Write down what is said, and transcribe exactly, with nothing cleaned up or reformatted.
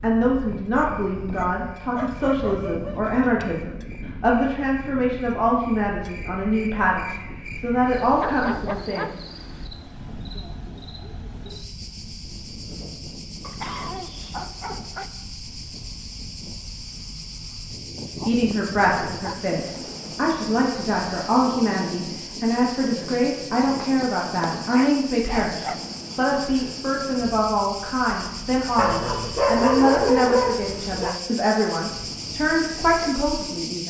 And those who do not believe in God talk of socialism or anarchism, of the transformation of all humanity on a new pattern, so that it all comes to the same. Beating her breast with her fist. I should like to die for all humanity, and as for disgrace, I don't care about that. Our names may perish. Let us be, first and above all, kind, then honest, and then let us never forget each other, with everyone. Turn quite composedly, even.